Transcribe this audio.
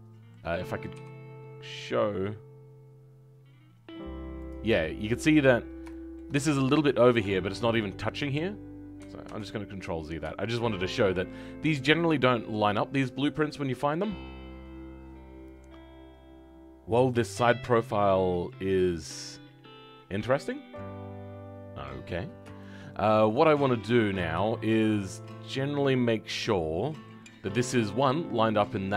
if I could show... Yeah, you can see that this is a little bit over here, but it's not even touching here. So I'm just going to Control Z that. I just wanted to show that these generally don't line up, these blueprints, when you find them. Well, this side profile is interesting. Okay. What I want to do now is generally make sure that this is, one, lined up in